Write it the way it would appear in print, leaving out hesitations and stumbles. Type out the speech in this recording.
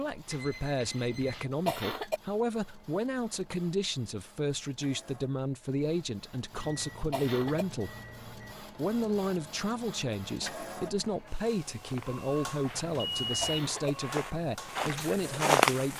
Proactive repairs may be economical, however, when outer conditions have first reduced the demand for the agent and consequently the rental. When the line of travel changes, it does not pay to keep an old hotel up to the same state of repair as when it had a great